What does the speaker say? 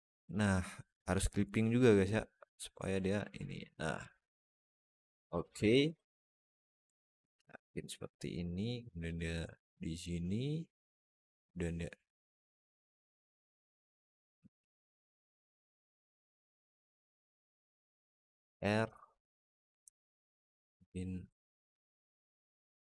Nah, harus clipping juga guys ya, supaya dia ini. Nah, oke. Bikin seperti ini, kemudian dia di sini, dan dia R, bikin